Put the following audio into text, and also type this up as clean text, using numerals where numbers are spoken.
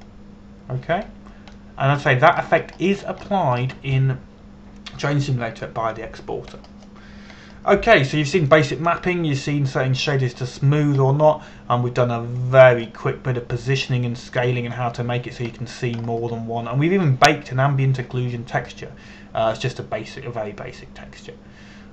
Okay, and I'd say that effect is applied in Train Simulator by the exporter. Okay, so you've seen basic mapping, you've seen setting shaders to smooth or not, and we've done a very quick bit of positioning and scaling and how to make it so you can see more than one, and we've even baked an ambient occlusion texture. It's just a very basic texture.